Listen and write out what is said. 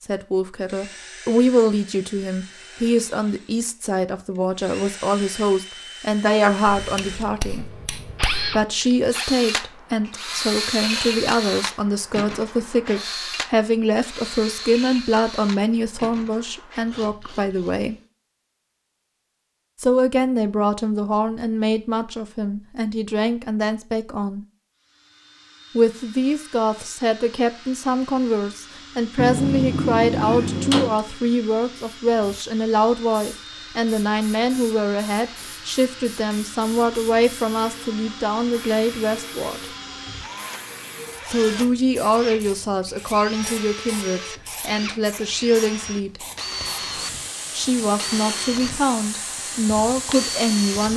said Wolfkettle. "We will lead you to him. He is on the east side of the water with all his host, and they are hard on departing." But she escaped, and so came to the others on the skirts of the thicket, having left of her skin and blood on many a thorn bush and rock by the way. So again they brought him the horn and made much of him, and he drank and then spake on. With these Goths had the captain some converse, and presently he cried out 2 or 3 words of Welsh in a loud voice, and the 9 men who were ahead shifted them somewhat away from us to lead down the glade westward. "So do ye order yourselves according to your kindreds, and let the shieldings lead." She was not to be found, nor could anyone